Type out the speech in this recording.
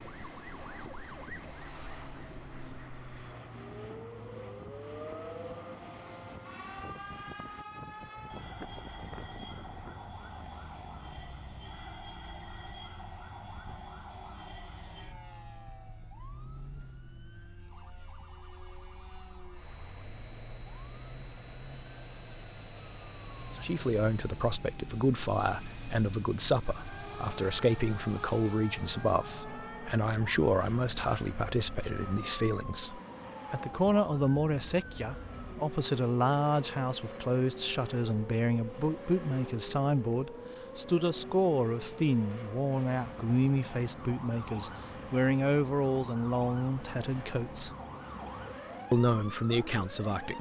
Chiefly owing to the prospect of a good fire and of a good supper after escaping from the cold regions above, and I am sure I most heartily participated in these feelings. At the corner of the More Secchia, opposite a large house with closed shutters and bearing a bootmaker's signboard, stood a score of thin, worn-out, gloomy-faced bootmakers wearing overalls and long, tattered coats. Well known from the accounts of Arctic